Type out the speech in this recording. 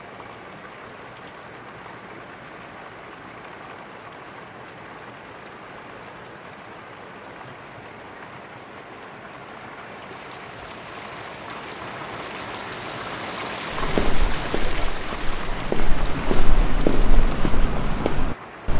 (no speech)